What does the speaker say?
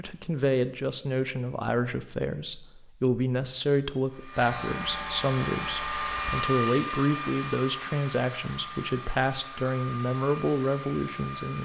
To convey a just notion of Irish affairs, it will be necessary to look backwards some years, and to relate briefly those transactions which had passed during the memorable revolutions in